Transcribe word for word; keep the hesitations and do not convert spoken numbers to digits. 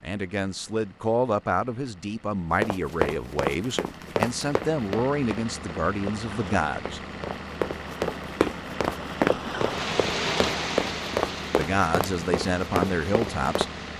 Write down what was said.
And again, Slid called up out of his deep a mighty array of waves and sent them roaring against the guardians of the gods. The gods, as they sat upon their hilltops,